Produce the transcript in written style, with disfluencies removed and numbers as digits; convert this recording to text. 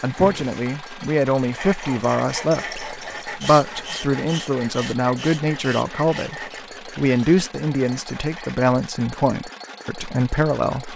Unfortunately, we had only 50 Varas left, but through the influence of the now good-natured alcalde, we induced the Indians to take the balance in point and parallel